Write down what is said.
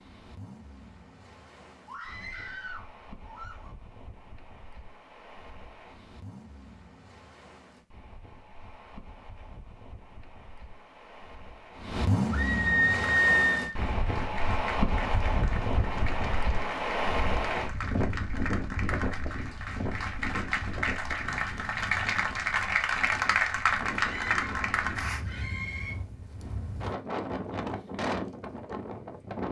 (no speech)